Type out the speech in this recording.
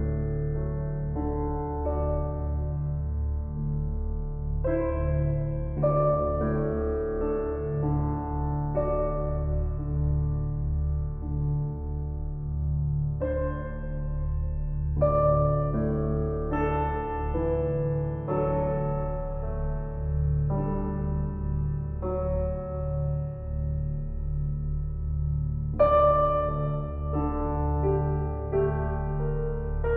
(no speech)